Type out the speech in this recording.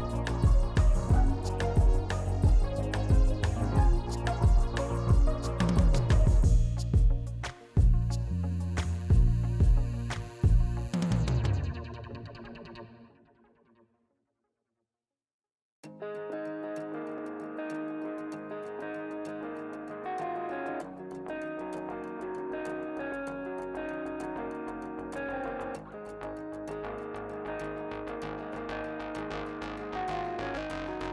(no speech)